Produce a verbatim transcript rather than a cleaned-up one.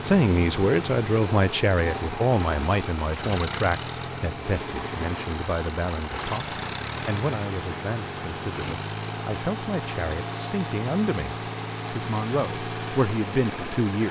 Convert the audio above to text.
Saying these words, I drove my chariot with all my might in my former track, that vestige mentioned by the Baron de Tott, and when I was advanced considerably, I felt my chariot sinking under me. 'Tis Monroe, where he had been for two years.